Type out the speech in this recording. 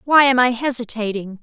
Why am I hesitating?